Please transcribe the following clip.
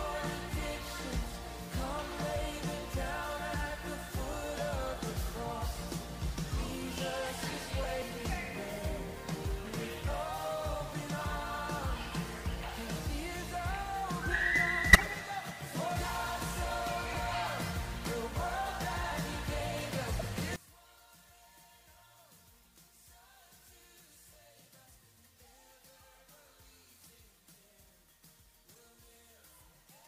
(no speech)